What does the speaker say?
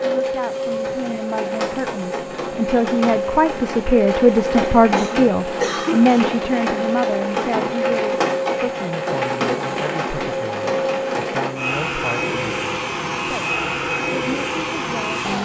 He looked out from between the muslin curtains until he had quite disappeared to a distant part of the field, and then she turned to her mother and said eagerly, "Such uniformity in every particular is found in no part of nature." "Say, is Missy as well as her?"